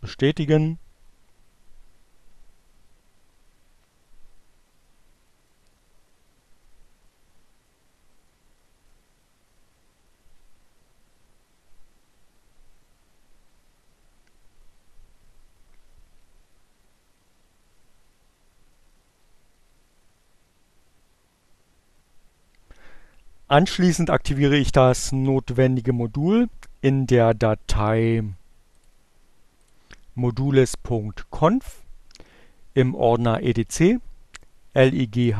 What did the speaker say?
Bestätigen. Anschließend aktiviere ich das notwendige Modul in der Datei modules.conf im Ordner etc,